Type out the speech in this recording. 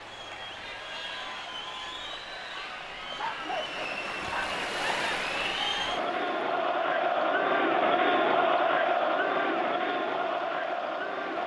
(no speech)